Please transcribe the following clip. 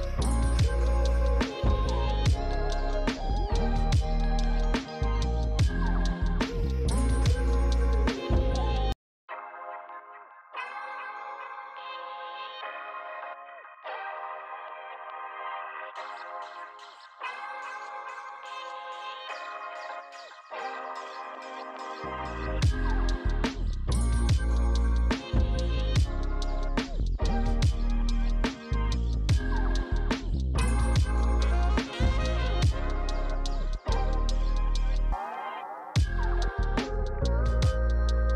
(no speech)